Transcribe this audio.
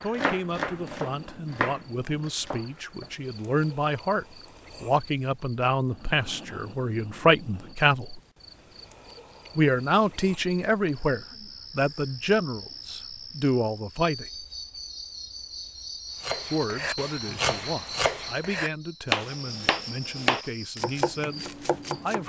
So he came up to the front and brought with him a speech which he had learned by heart, walking up and down the pasture where he had frightened the cattle. "We are now teaching everywhere that the generals do all the fighting." Words, what it is you want. I began to tell him and mentioned the case, and he said, "I have